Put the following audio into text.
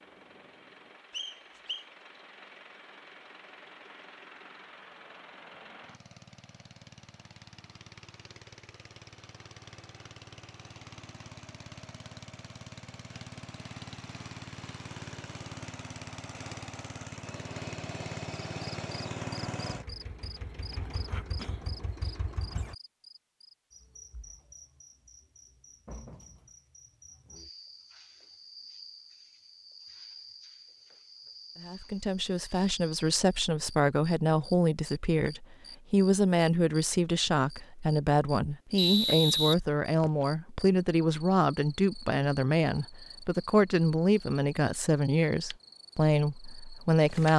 The half-contemptuous fashion of his reception of Spargo had now wholly disappeared. He was a man who had received a shock, and a bad one. He, Ainsworth or Aylmore, pleaded that he was robbed and duped by another man, but the court didn't believe him and he got 7 years. Plain, when they come out,